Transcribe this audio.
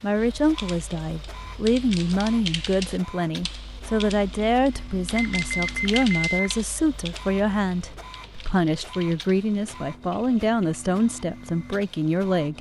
My rich uncle has died, leaving me money and goods in plenty, so that I dare to present myself to your mother as a suitor for your hand, punished for your greediness by falling down the stone steps and breaking your leg.